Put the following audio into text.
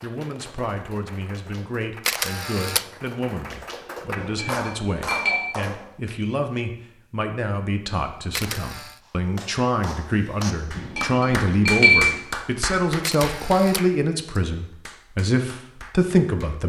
Your woman's pride towards me has been great and good and womanly, but it has had its way, and if you love me, might now be taught to succumb. Trying to creep under, trying to leap over, it settles itself quietly in its prison, as if to think about the